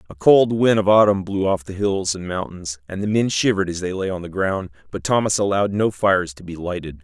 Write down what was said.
A cold wind of autumn blew off the hills and mountains, and the men shivered as they lay on the ground, but Thomas allowed no fires to be lighted.